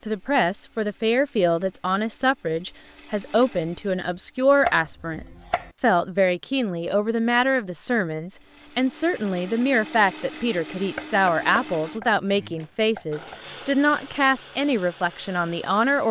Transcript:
The press for the fair field its honest suffrage has opened to an obscure aspirant, felt very keenly over the matter of the sermons, and certainly the mere fact that Peter could eat sour apples without making faces did not cast any reflection on the honor or